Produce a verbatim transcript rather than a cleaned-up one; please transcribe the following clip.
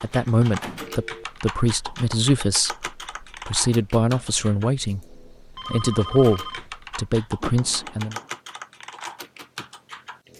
At that moment, the, the priest Metazufis, preceded by an officer in waiting, entered the hall to beg the prince and the...